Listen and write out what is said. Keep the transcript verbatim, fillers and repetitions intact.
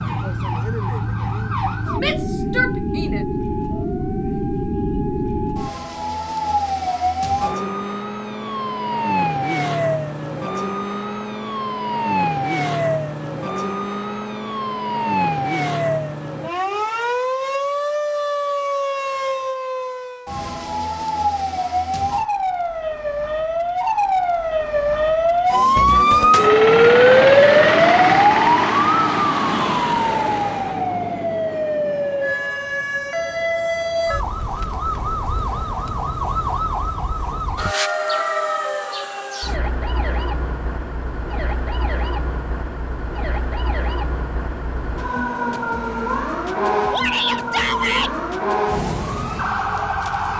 That's on the internet, nigga. Mister Penis.